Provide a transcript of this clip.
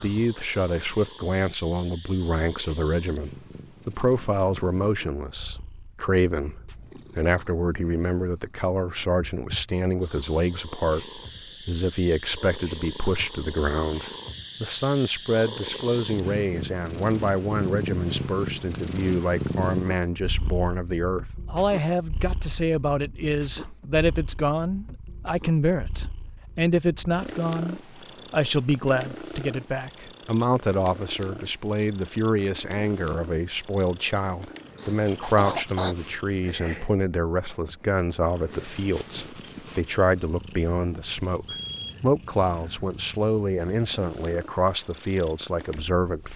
The youth shot a swift glance along the blue ranks of the regiment. The profiles were motionless, craven, and afterward he remembered that the color sergeant was standing with his legs apart, as if he expected to be pushed to the ground. The sun spread disclosing rays, and one by one regiments burst into view like armed men just born of the earth. All I have got to say about it is that if it's gone, I can bear it. And if it's not gone, I shall be glad to get it back. A mounted officer displayed the furious anger of a spoiled child. The men crouched among the trees and pointed their restless guns out at the fields. They tried to look beyond the smoke. Smoke clouds went slowly and insolently across the fields like observant